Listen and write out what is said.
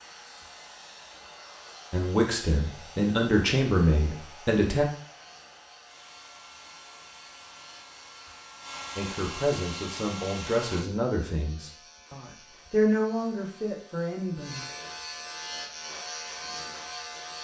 and Wixton, an under chambermaid, and make her presents of some old dresses and other things. They're no longer fit for anybody.